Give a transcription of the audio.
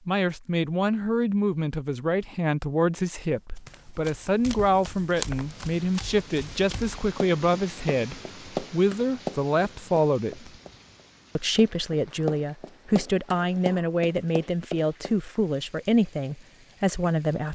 Myers made one hurried movement of his right hand towards his hip, but a sudden growl from Breton made him shift it just as quickly above his head. Whither the left followed it. Looked sheepishly at Julia, who stood eyeing them in a way that made them feel too foolish for anything, as one of them